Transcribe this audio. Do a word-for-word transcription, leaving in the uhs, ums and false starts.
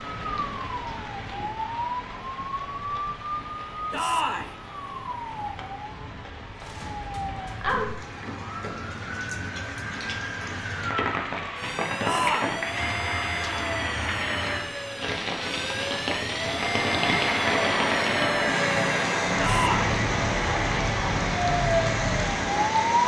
Die! Oh.